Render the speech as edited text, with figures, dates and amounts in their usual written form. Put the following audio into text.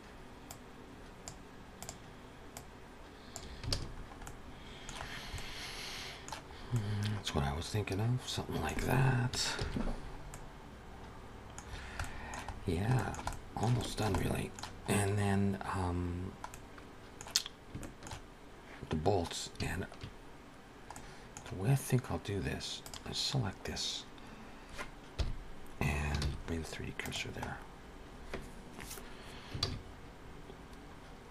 That's what I was thinking of, something like that. Yeah, almost done really. And then the bolts, and the way I think I'll do this is select this and bring the 3D cursor there.